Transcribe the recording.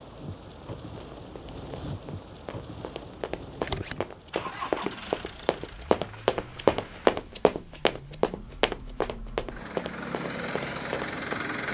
(no speech)